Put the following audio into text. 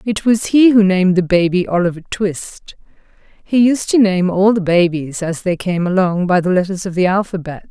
It was he who named the baby Oliver Twist. He used to name all the babies as they came along by the letters of the alphabet.